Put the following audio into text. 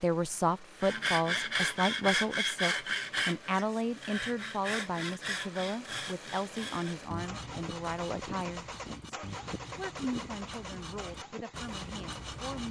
There were soft footfalls, a slight rustle of silk, and Adelaide entered, followed by Mr. Travilla, with Elsie on his arm in bridal attire. Where can you find children ruled with a firmer hand, or